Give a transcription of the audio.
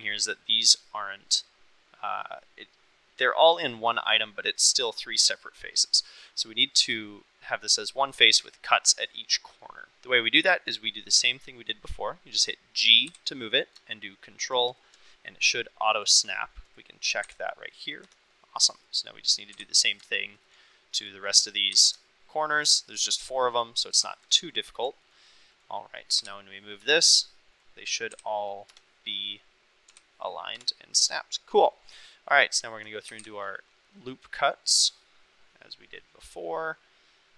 here is that these aren't, they're all in one item, but it's still 3 separate faces. So we need to have this as one face with cuts at each corner. The way we do that is we do the same thing we did before. You just hit G to move it and do Control, and it should auto snap. We can check that right here. Awesome. So now we just need to do the same thing to the rest of these corners. There's just 4 of them, so it's not too difficult. All right, so now when we move this, they should all be aligned and snapped. Cool. All right, so now we're going to go through and do our loop cuts as we did before.